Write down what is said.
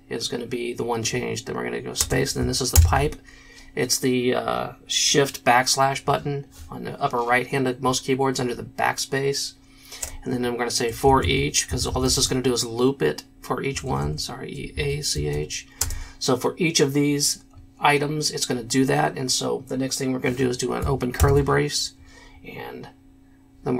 is going to be the one change. Then we're going to go space, and then this is the pipe. It's the shift / button on the upper right hand of most keyboards under the backspace. And then I'm going to say for each, because all this is going to do is loop it for each one. Sorry, EACH. So for each of these items, it's going to do that. And so the next thing we're going to do is do an open curly brace. And then